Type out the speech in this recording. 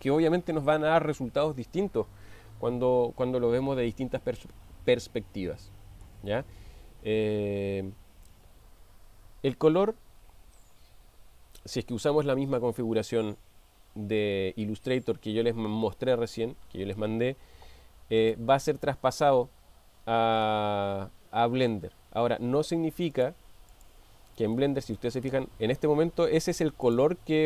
que obviamente nos van a dar resultados distintos cuando lo vemos de distintas perspectivas, ¿ya? El color, si es que usamos la misma configuración de Illustrator que yo les mostré recién, que yo les mandé, va a ser traspasado a Blender. Ahora, no significa que en Blender, si ustedes se fijan, en este momento ese es el color que